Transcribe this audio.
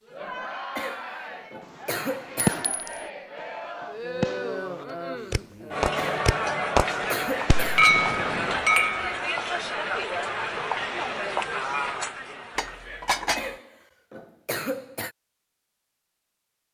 (no speech)